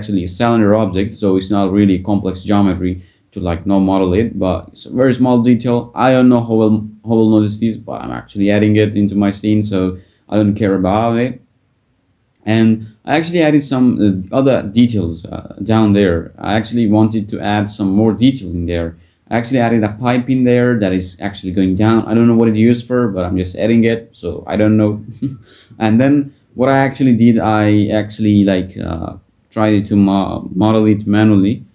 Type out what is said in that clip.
actually a cylinder object, so it's not really complex geometry to like model it, but it's a very small detail. I don't know how we'll notice this, but I'm actually adding it into my scene, so I don't care about it. And I actually added some other details down there. I actually wanted to add some more detail in there. I actually added a pipe in there that is actually going down. I don't know what it's used for, but I'm just adding it, so I don't know. And then what I actually did, I actually like tried to model it manually.